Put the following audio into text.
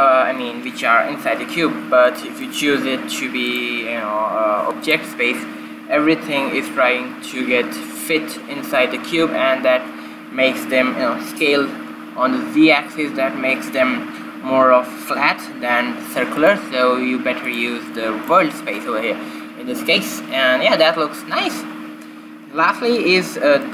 which are inside the cube. But if you choose it to be object space, everything is trying to get fit inside the cube, and that makes them scale on the z-axis. That makes them more of flat than circular, so you better use the world space over here in this case. And yeah, that looks nice. Lastly is